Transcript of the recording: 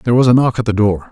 There was a knock at the door.